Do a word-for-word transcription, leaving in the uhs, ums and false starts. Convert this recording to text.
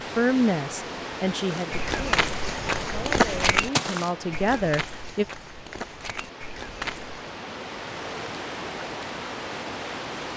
firmness, and she had determined to go away and leave him altogether if